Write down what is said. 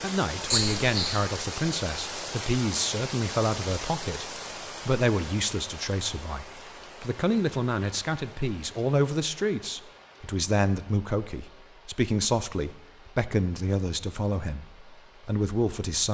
At night, when he again carried off the princess, the peas certainly fell out of her pocket, but they were useless to trace her by, for the cunning little man had scattered peas all over the streets. It was then that Mukoki, speaking softly, beckoned the others to follow him, and with Wolf at his side,